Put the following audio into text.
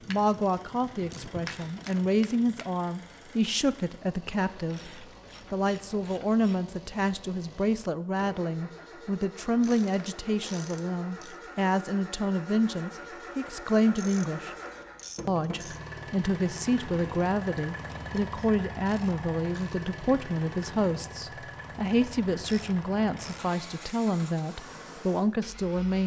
Magua caught the expression, and raising his arm, he shook it at the captive, the light silver ornaments attached to his bracelet rattling with the trembling agitation of the limb, as, in a tone of vengeance, he exclaimed in English, "Lodge," and took his seat with a gravity that accorded admirably with the deportment of his hosts. A hasty but searching glance sufficed to tell him that, though Uncas still remained